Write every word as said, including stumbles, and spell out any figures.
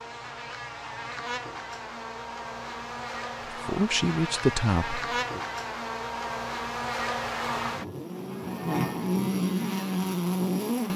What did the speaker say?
Before she reached the top,